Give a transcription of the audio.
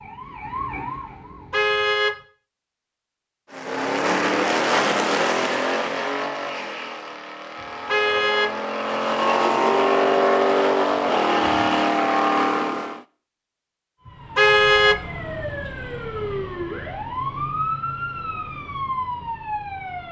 (no speech)